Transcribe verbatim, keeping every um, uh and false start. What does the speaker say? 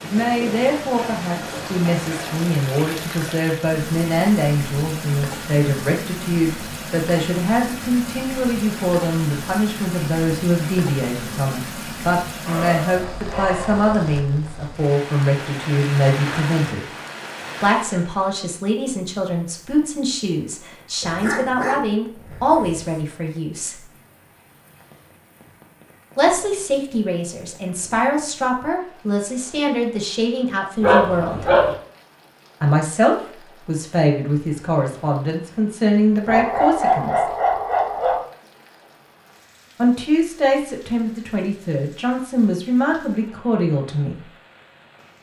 May therefore perhaps be necessary in order to preserve both men and angels in a state of rectitude, that they should have continually before them the punishment of those who have deviated from it. But we may hope that by some other means a fall from rectitude may be prevented. Blacks and polishes ladies' and children's boots and shoes, shines without rubbing, always ready for use. Leslie Safety Razors and Spiral Stropper, Leslie Standard, the shaving outfit of the world. I myself was favoured with his correspondence concerning the brave Corsicans. On Tuesday, September the twenty-third, Johnson was remarkably cordial to me.